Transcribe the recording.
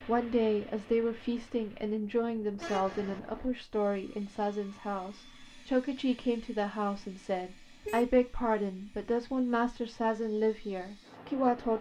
One day, as they were feasting and enjoying themselves in an upper story in Sazen's house, Chokichi came to the house and said, "I beg pardon, but does one Master Sazen live here?" Kiwa told